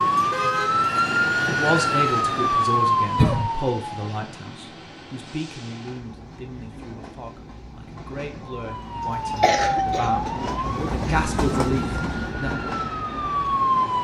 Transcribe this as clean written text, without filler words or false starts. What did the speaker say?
Was able to grip his oars again and pull for the lighthouse, whose beacon loomed dimly through the fog like a great blur of white and red at the bow. With a gasp of relief, no,